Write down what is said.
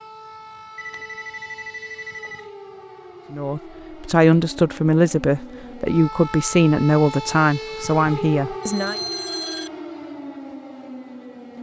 No, but I understood from Elizabeth that you could be seen at no other time, so I'm here.